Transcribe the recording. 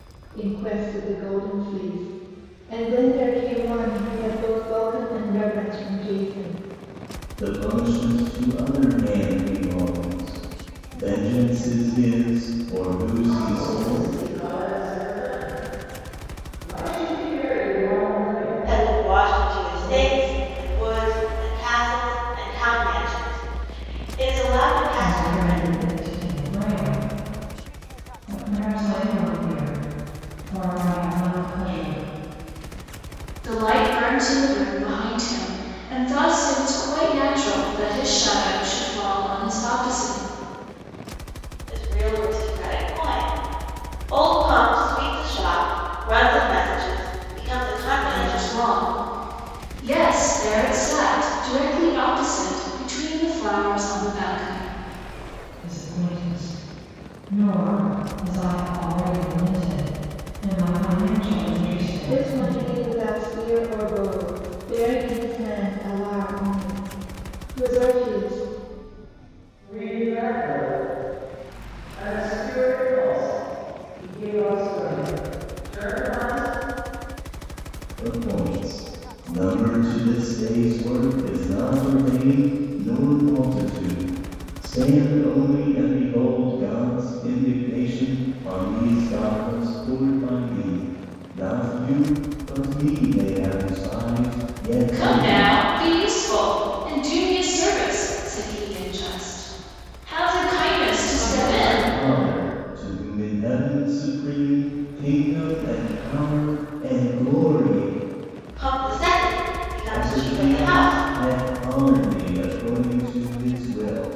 in quest of the Golden Fleece. And then there came one who had both welcome and reverence from Jason. The punishment to underhand belongs. Vengeance is his, for whose he sold. Edward Washington estates, woods, and castles, and town mansions. It is allowed to pass through perhaps I am here, for I am not pleasure. The light burns in the room behind him, and thus it was quite natural that his shadow should fall on his opposite. This real aristocratic coin. Old Pump sweeps the shop, runs the messages, becomes a confidential swan. Yes, there it sat, directly opposite, between the flowers on the balcony. His acquaintance. Nor, as I have already lamented, am I financially interested. This money without spear or bow, bearing in his hand a lyre only. Was Orpheus. Remember, and spirit also, he gave us turn on. The points, number to this day's work is not ordained, nor multitude. Stand only and behold God's indignation on these goblins poured by me. Not you, but me they have despised, yet come now, be useful, and do me a service, said he in jest. Have the kindness to step in. Honor, to whom in heaven supreme, kingdom and power and glory. Pump the second becomes chief of the house. And honor me according to his will.